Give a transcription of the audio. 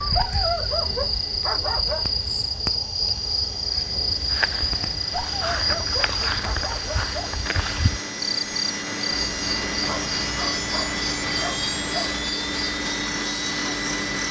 (no speech)